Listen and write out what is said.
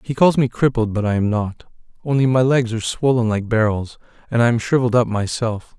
He calls me crippled, but I am not. Only my legs are swollen like barrels, and I am shriveled up myself.